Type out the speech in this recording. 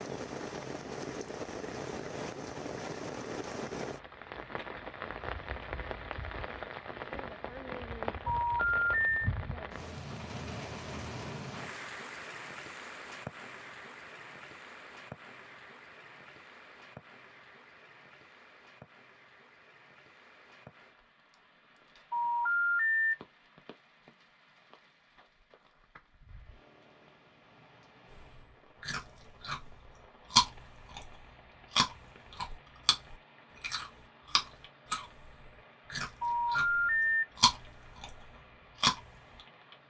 (no speech)